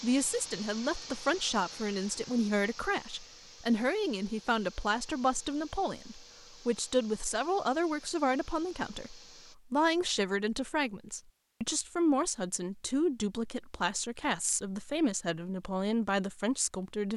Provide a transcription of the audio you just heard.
The assistant had left the front shop for an instant when he heard a crash, and hurrying in he found a plaster bust of Napoleon, which stood with several other works of art upon the counter, lying shivered into fragments. Purchased from Morse Hudson 2 duplicate plaster casts of the famous head of Napoleon by the French sculptor